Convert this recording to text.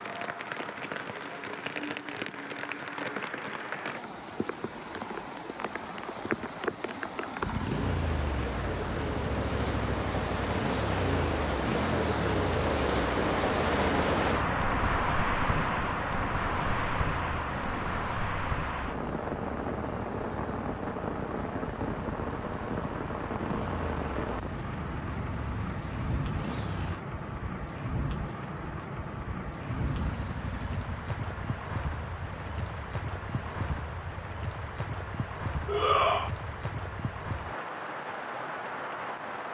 (no speech)